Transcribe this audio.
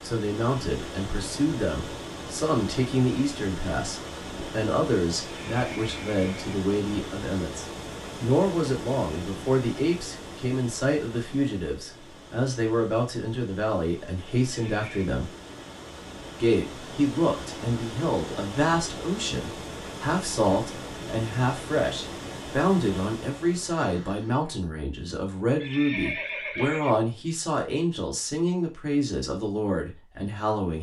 So they mounted and pursued them, some taking the eastern pass, and others that which led to the Wady of Emmets. Nor was it long before the apes came in sight of the fugitives, as they were about to enter the valley, and hastened after them. Yea, he looked and beheld a vast ocean, half salt and half fresh, bounded on every side by mountain ranges of red ruby, whereon he saw angels singing the praises of the Lord and hallowing